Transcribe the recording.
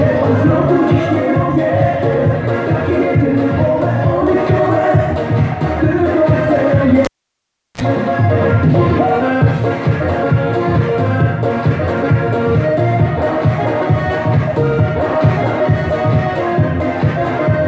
(no speech)